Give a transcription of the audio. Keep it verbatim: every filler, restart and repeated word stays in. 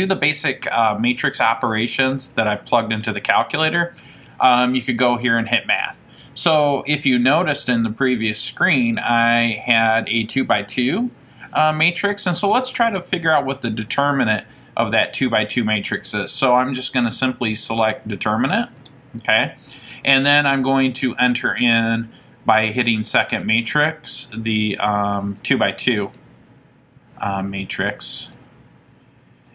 do the basic uh, matrix operations that I've plugged into the calculator, um, you could go here and hit math. So if you noticed in the previous screen, I had a two by two uh, matrix, and so let's try to figure out what the determinant of that two by two matrix is. So I'm just going to simply select determinant, okay, and then I'm going to enter in, by hitting second matrix, the um, two by two uh, matrix.